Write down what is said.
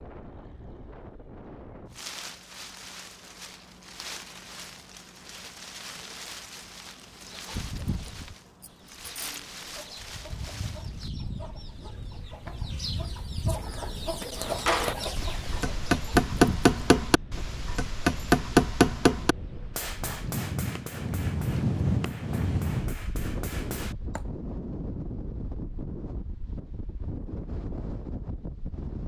(no speech)